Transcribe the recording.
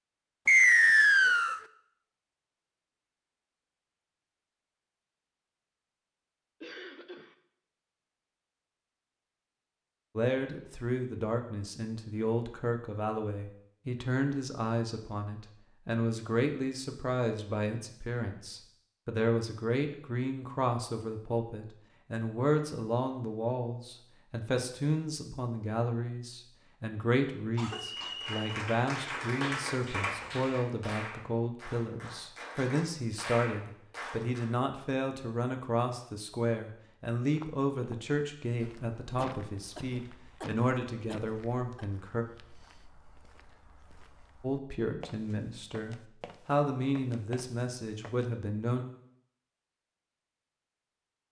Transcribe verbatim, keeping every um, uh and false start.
glared through the darkness into the old kirk of Alloway. He turned his eyes upon it, and was greatly surprised by its appearance. For there was a great green cross over the pulpit, and words along the walls, and festoons upon the galleries, and great wreaths like vast green serpents coiled about the gold pillars. For this he started, but he did not fail to run across the square and leap over the church gate at the top of his speed, in order to gather warmth and courage. Old Puritan minister, how the meaning of this message would have been known